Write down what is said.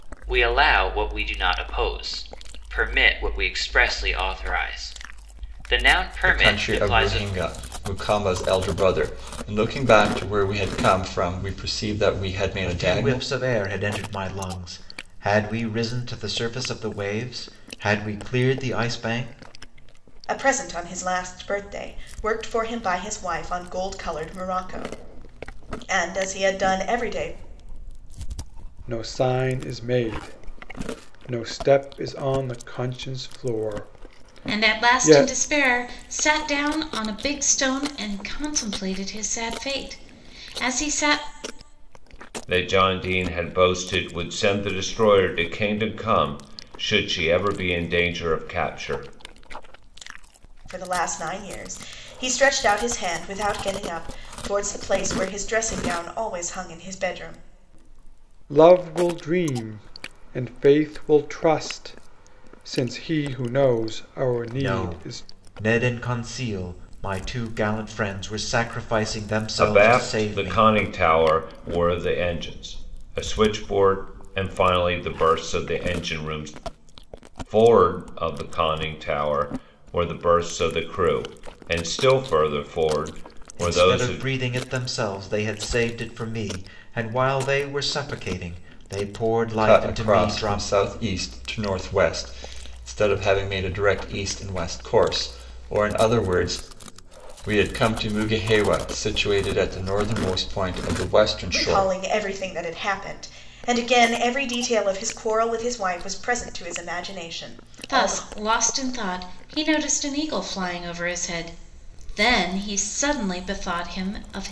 We allow what we do not oppose, permit what we expressly authorize. The noun permit the country implies of Rohingya, Mukamba's elder brother. And looking back to where we had come from, we perceived that we had made a diagonal. Whiffs of air had entered my lungs. Had we risen to the surface of the waves? Had we cleared the ice bank? A present on his last birthday, worked for him by his wife on gold-colored morocco. And as he had done every day, no sign is made, no step is on the conscience floor. And at last in despair sat down on a big stone and contemplated his sad fate. As he sat, that John Dean had boasted would send the destroyer to Kingdom Come should she ever be in danger of capture. For the last 9 years, he stretched out his hand without getting up towards the place where his dressing gown always hung in his bedroom. Love will dream, and faith will trust, since he who knows our need is... Ned and Conseil, my 2 gallant friends, were sacrificing themselves to save me. The conning tower were the engines, a switchboard, and finally the berths of the engine rooms. Forward of the conning tower were the berths of the crew, and still further forward were those of breathing it themselves, they had saved it for me, and while they were suffocating, they poured life into me from southeast to northwest, instead of having made a direct east and west course. Or in other words, we had come to Mugihewa, situated at the northernmost point of the western shore. Recalling everything that had happened, and again every detail of his quarrel with his wife was present to his imagination. Thus, lost in thought, he noticed an eagle flying over his head. Then he suddenly bethought him of